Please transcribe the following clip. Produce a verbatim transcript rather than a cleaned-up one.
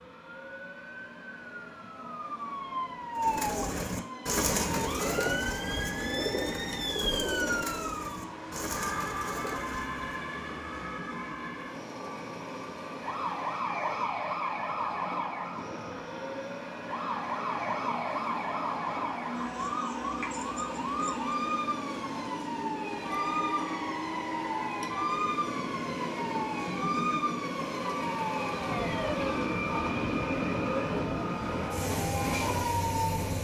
(no speech)